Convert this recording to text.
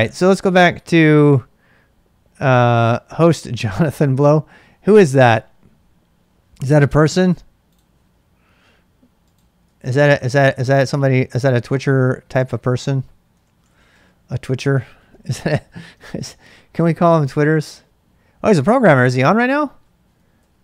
right, so let's go back to host Jonathan Blow. Who is that? Is that a person? Is that somebody? Is that a Twitcher type of person? A Twitcher? Can we call him Twitters? Oh, he's a programmer. Is he on right now?